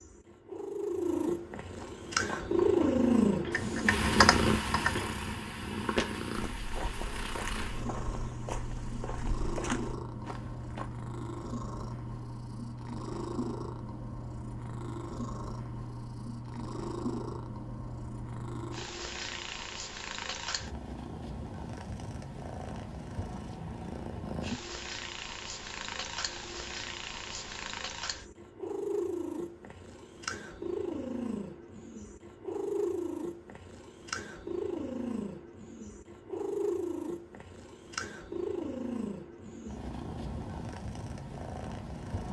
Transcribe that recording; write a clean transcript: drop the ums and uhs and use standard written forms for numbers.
(no speech)